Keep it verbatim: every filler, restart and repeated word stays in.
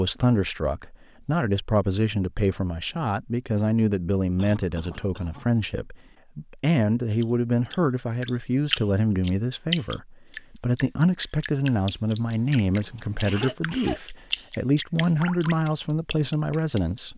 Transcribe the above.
was thunderstruck, not at his proposition to pay for my shot, because I knew that Billy meant it as a token of friendship, and he would have been hurt if I had refused to let him do me this favor, but at the unexpected announcement of my name as a competitor for beef, at least one hundred miles from the place of my residence.